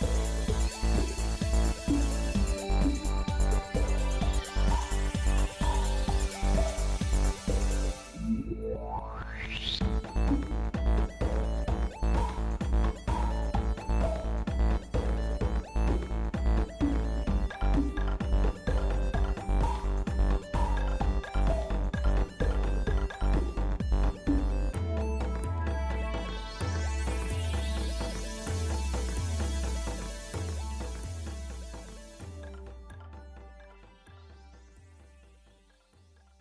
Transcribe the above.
(no speech)